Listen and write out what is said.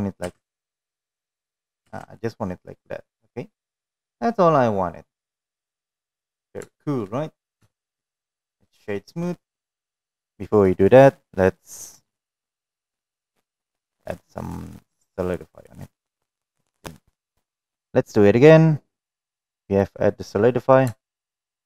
it like I just want it like that. Okay, that's all I wanted. Very cool, right? Shade smooth. Before we do that, let's add some solidify on it. Let's do it again. We have add the solidify.